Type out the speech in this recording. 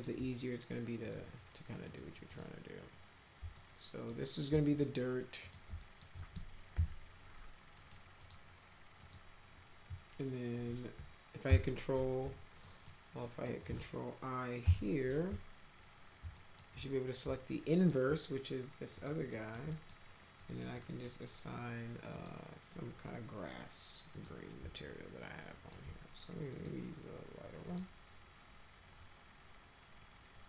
the easier it's going to be to kind of do what you're trying to do. So this is going to be the dirt. And then if I hit control, well, if I hit control I here, I should be able to select the inverse, which is this other guy. And then I can just assign some kind of grass green material that I have on here. So I'm going to use the lighter one.